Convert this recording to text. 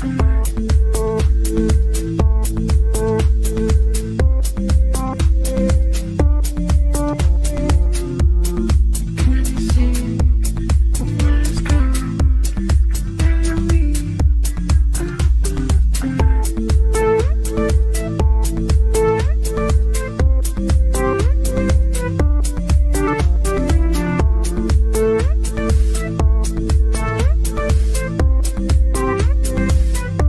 (no speech)